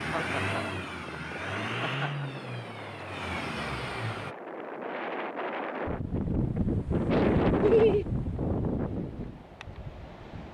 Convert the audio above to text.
(no speech)